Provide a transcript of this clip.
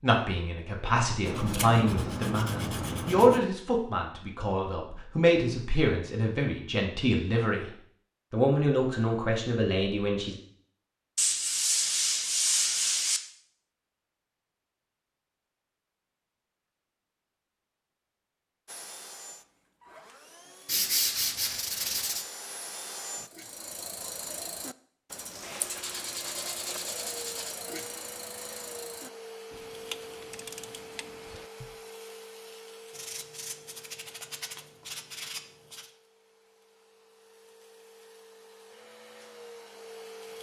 not being in a capacity of complying with the demand, he ordered his footman to be called up, who made his appearance in a very genteel livery. The woman who looks an unquestionable lady when she's...